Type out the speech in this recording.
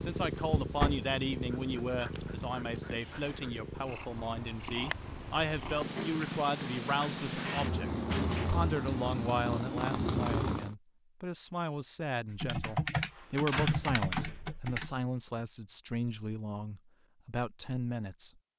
Since I called upon you that evening when you were, as I may say, floating your powerful mind in tea, I have felt that you required to be roused with an object. He pondered a long while, and at last smiled again. But his smile was sad and gentle. They were both silent, and the silence lasted strangely long, about 10 minutes.